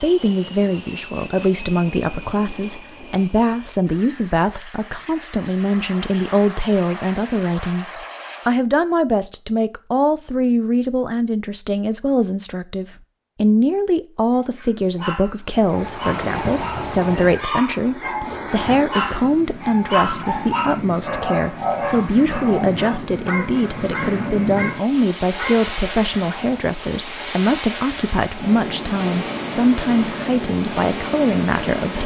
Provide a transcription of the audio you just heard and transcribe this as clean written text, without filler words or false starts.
Bathing is very usual, at least among the upper classes, and baths and the use of baths are constantly mentioned in the old tales and other writings. I have done my best to make all three readable and interesting, as well as instructive. In nearly all the figures of the Book of Kells, for example, 7th or 8th century, the hair is combed and dressed with the utmost care, so beautifully adjusted indeed that it could have been done only by skilled professional hairdressers, and must have occupied much time, sometimes heightened by a coloring matter obtained